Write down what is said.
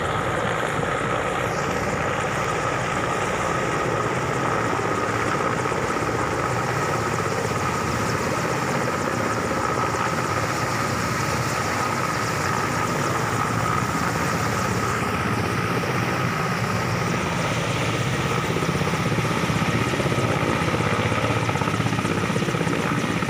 (no speech)